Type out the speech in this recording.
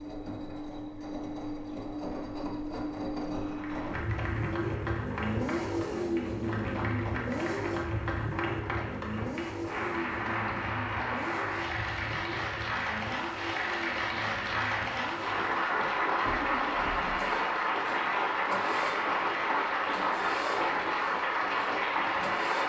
(no speech)